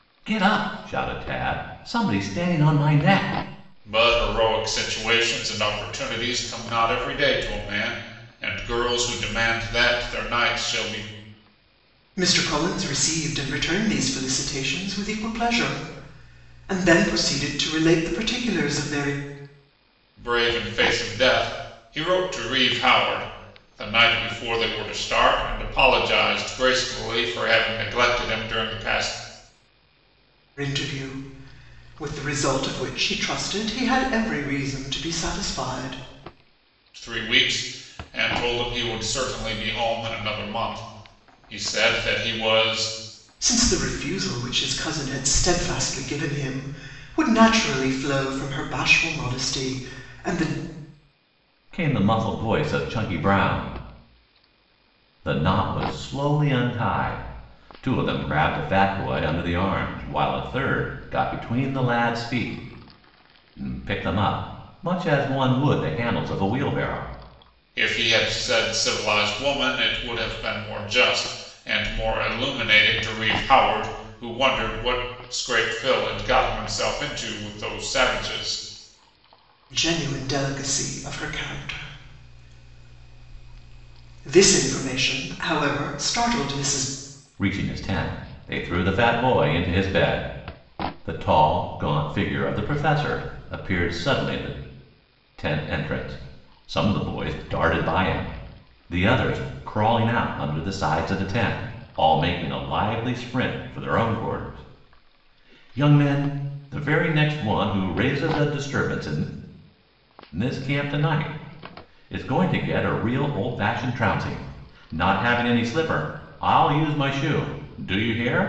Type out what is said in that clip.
"Get up!" shouted Tad. "Somebody's standing on my neck." But heroic situations and opportunities come not every day to a man, and girls who demand that their knights shall be... Mr. Collins received and returned these felicitations with equal pleasure, and then proceeded to relate the particulars of their... Brave in face of death, he wrote to Reeve Howard the night before they were to start and apologized gracefully for having neglected him during the past interview, with the result of which he trusted he had every reason to be satisfied. 3 weeks, and told him he would certainly be home in another month. He said that he was... Since the refusal which his cousin had steadfastly given him would naturally flow from her bashful modesty, and the... came the muffled voice of Chunky Brown. The knot was slowly untied. 2 of them grabbed the fat boy under the arms, while a third got between the lad's feet and picked them up, much as one would the handles of a wheelbarrow. If he had said civilized woman, it would have been more just and more illuminating to Reeve Howard, who wondered what scrape Phil had gotten himself into with those savages. Genuine delicacy of her character. This information, however, startled Mrs. Reaching his tent, they threw the fat boy into his bed. The tall, gaunt figure of the professor appeared suddenly at the tent entrance. Some of the boys darted by him, the others crawling out under the sides of the tent, all making a lively sprint for their own quarters. Young men, the very next one who raises a disturbance in this camp tonight is going to get a real old-fashioned trouncing. Not having any slipper, I'll use my shoe. Do you hear?